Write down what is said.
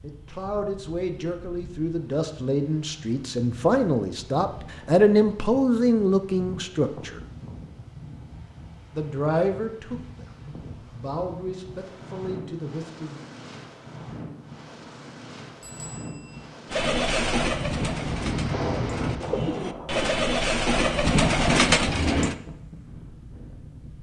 It plowed its way jerkily through the dust-laden streets and finally stopped at an imposing-looking structure. The driver took them, bowed respectfully to the whiskered.